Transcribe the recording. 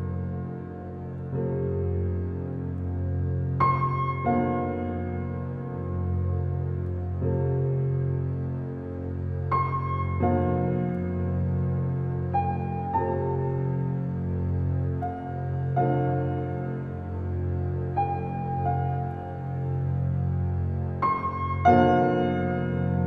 (no speech)